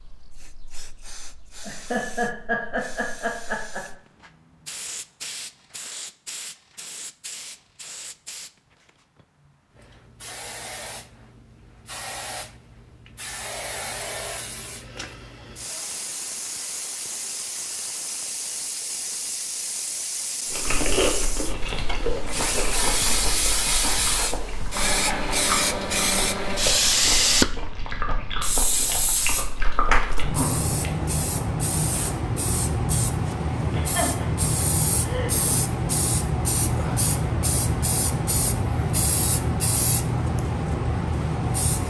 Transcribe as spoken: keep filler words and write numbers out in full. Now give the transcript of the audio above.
(no speech)